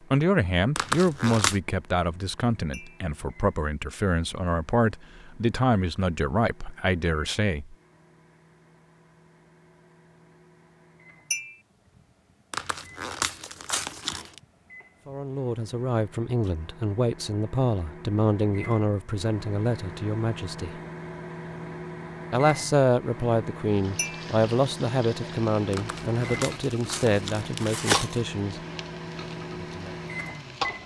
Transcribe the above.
On the other hand, Europe must be kept out of this continent, and for proper interference on our part, the time is not yet ripe, I dare say. Foreign lord has arrived from England and waits in the parlour, demanding the honour of presenting a letter to your majesty. Alas, sir, replied the Queen, I have lost the habit of commanding, and have adopted instead that of making petitions.